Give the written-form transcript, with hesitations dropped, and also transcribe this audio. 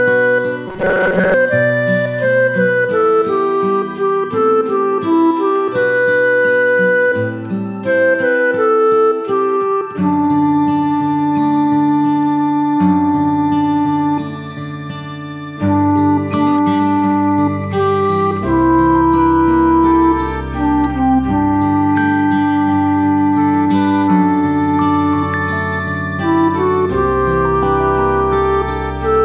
(no speech)